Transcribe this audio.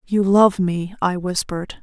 You love me, I whispered.